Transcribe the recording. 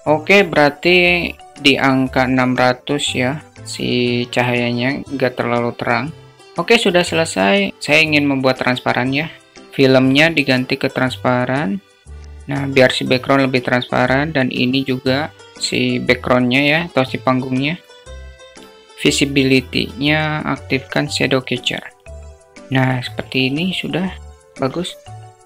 Oke, berarti di angka 600 ya, si cahayanya nggak terlalu terang. Oke, sudah selesai. Saya ingin membuat transparan ya. Filmnya diganti ke transparan. Nah, biar si background lebih transparan, dan ini juga si backgroundnya ya, atau si panggungnya. Visibility-nya aktifkan shadow catcher. Nah, seperti ini sudah bagus.